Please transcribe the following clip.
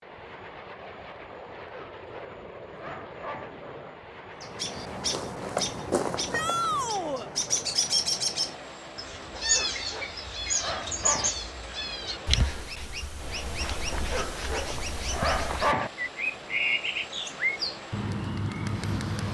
(no speech)